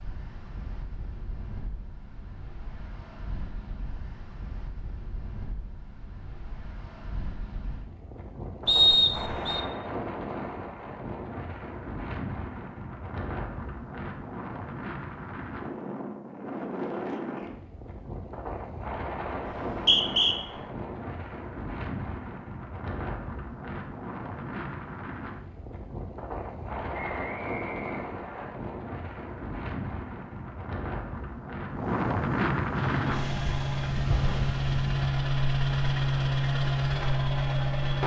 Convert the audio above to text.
(no speech)